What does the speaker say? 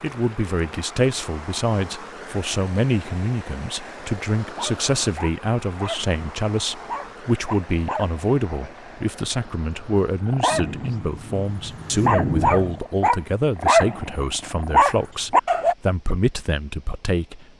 It would be very distasteful, besides, for so many communicants to drink successively out of the same chalice, which would be unavoidable if the sacrament were administered in both forms. Sooner withhold altogether the sacred host from their flocks, than permit them to partake